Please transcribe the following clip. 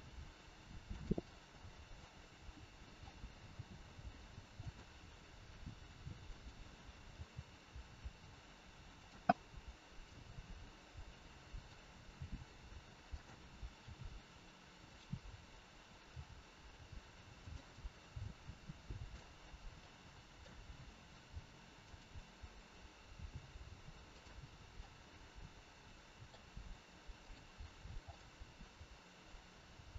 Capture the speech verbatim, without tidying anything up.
(no speech)